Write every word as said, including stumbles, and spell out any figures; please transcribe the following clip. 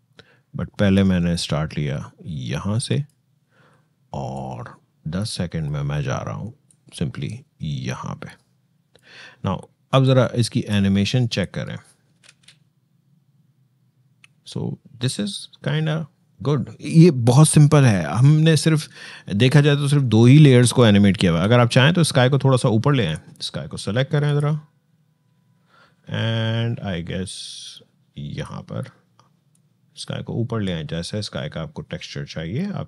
But पहले मैंने start लिया यहाँ से और दस सेकंड में मैं जा रहा हूँ सिंपली यहाँ पे। नाउ अब ज़रा इसकी एनिमेशन चेक करें। So this is kind of good. ये बहुत सिंपल है। हमने सिर्फ देखा जाए तो सिर्फ दो ही लेयर्स को एनिमेट किया हुआ है। अगर आप चाहें तो स्काई को थोड़ा सा ऊपर ले आएं, स्काई को सेलेक्ट करें ज़रा एंड आई गेस यहाँ पर स्काई को ऊपर ले आएं। जैसे स्काई का आपको टेक्सचर चाहिए आप